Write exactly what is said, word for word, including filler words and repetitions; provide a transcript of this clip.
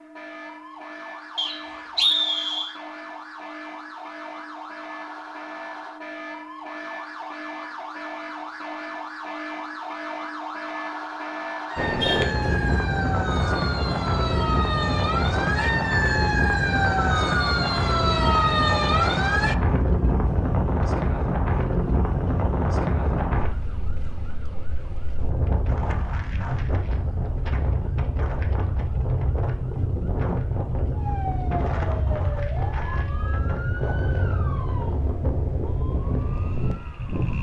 (no speech)